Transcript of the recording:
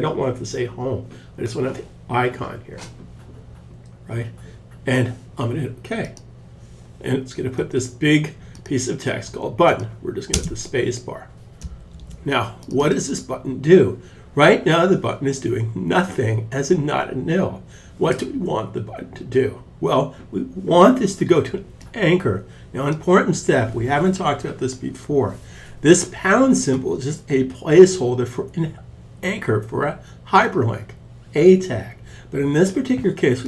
I don't want it to say home. I just want to have the icon here, right? And I'm going to hit OK. And it's going to put this big piece of text called button. We're just going to hit the space bar. Now, what does this button do? Right now, the button is doing nothing, as in not a nil. What do we want the button to do? Well, we want this to go to an anchor. Now, important step, we haven't talked about this before. This pound symbol is just a placeholder for an anchor for a hyperlink, a tag. But in this particular case,